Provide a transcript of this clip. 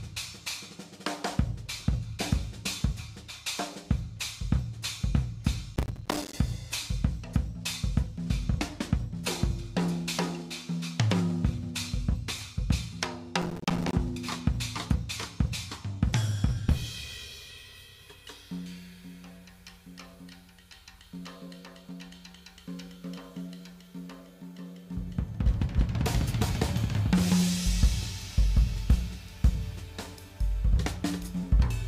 (no speech)